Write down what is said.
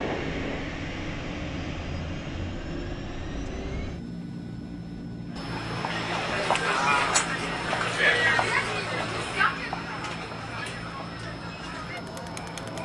(no speech)